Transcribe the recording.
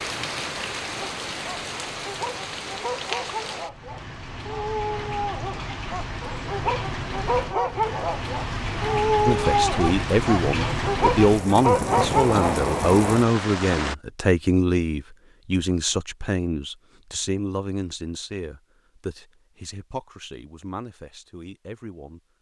Manifest to eat everyone, but the old monarch asked Orlando over and over again at taking leave, using such pains to seem loving and sincere, that his hypocrisy was manifest to eat everyone